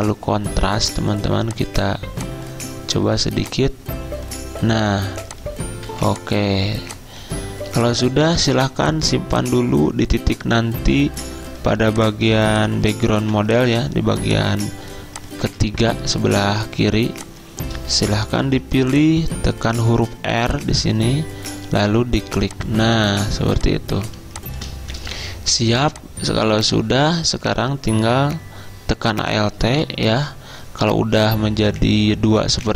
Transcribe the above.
terlalu kontras teman-teman, kita coba sedikit. Nah, oke. Kalau sudah, silahkan simpan dulu di titik nanti pada bagian background model ya, di bagian ketiga sebelah kiri. Silahkan dipilih, tekan huruf R di sini, lalu diklik. Nah, seperti itu. Siap. Kalau sudah, sekarang tinggal tekan Alt ya. Kalau udah menjadi 2 seperti